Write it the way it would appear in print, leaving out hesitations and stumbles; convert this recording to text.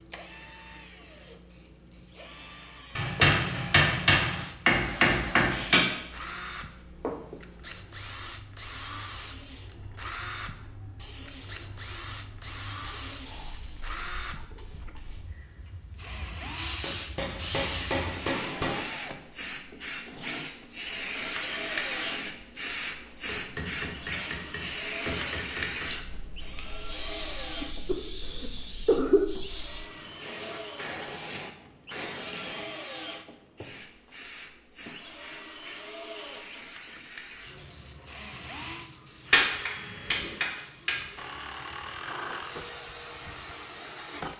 (no speech)